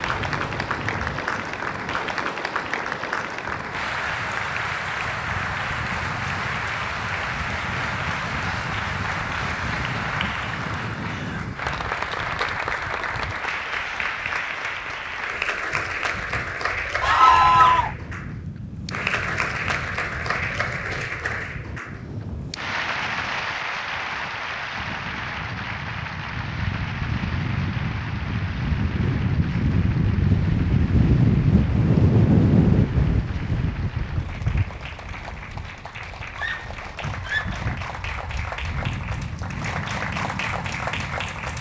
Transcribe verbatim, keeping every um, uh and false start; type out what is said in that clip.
(no speech)